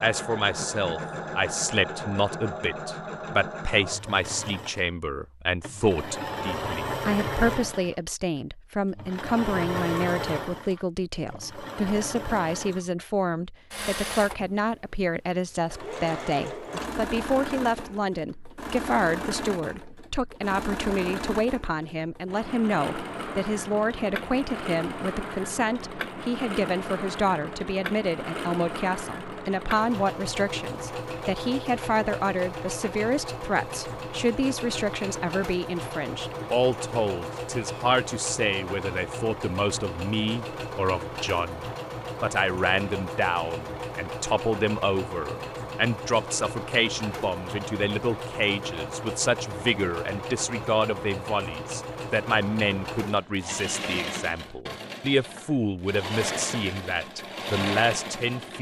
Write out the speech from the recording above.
As for myself, I slept not a bit, but paced my sleep chamber and thought deeply. I had purposely abstained from encumbering my narrative with legal details. To his surprise, he was informed that the clerk had not appeared at his desk that day. But before he left London, Giffard, the steward, took an opportunity to wait upon him and let him know that his lord had acquainted him with the consent he had given for his daughter to be admitted at Elmwood Castle, and upon what restrictions, that he had farther uttered the severest threats should these restrictions ever be infringed. All told, 'tis hard to say whether they thought the most of me or of John, but I ran them down and toppled them over and dropped suffocation bombs into their little cages with such vigor and disregard of their volleys that my men could not resist the example. Only a fool would have missed seeing that the last 10 feet